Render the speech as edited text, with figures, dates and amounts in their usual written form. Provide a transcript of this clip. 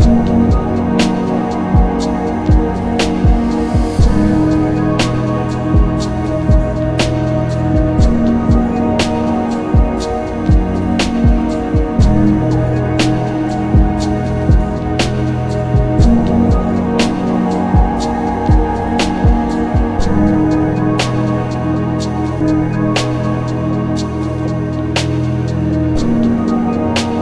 (no speech)